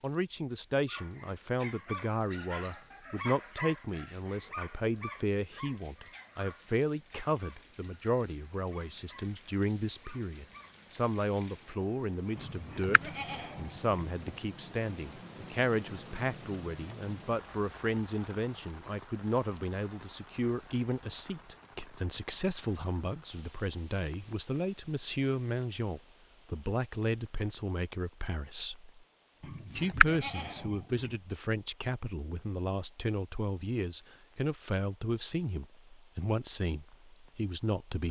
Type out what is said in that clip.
On reaching the station, I found that the ghariwala would not take me unless I paid the fare he wanted. I have fairly covered the majority of railway systems during this period. Some lay on the floor in the midst of dirt, and some had to keep standing. The carriage was packed already, and but for a friend's intervention I could not have been able to secure even a seat. And successful humbugs of the present day was the late Monsieur Mangin, the black-lead pencil-maker of Paris. Few persons who have visited the French capital within the last 10 or 12 years can have failed to have seen him, and once seen, he was not to be